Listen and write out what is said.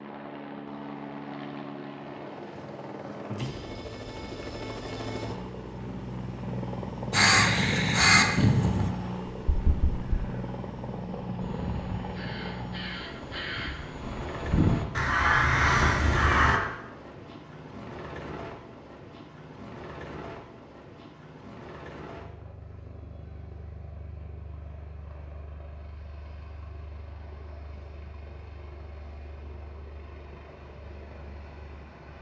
(no speech)